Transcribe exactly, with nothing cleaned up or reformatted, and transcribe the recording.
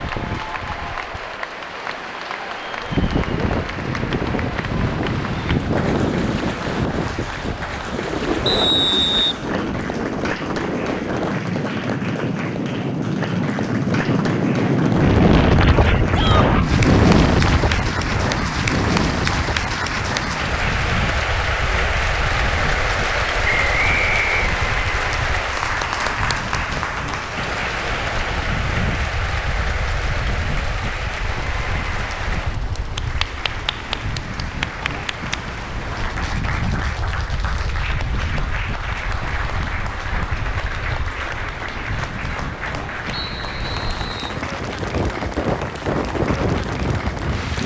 (no speech)